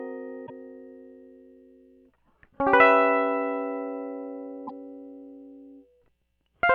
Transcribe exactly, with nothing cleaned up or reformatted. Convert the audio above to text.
(no speech)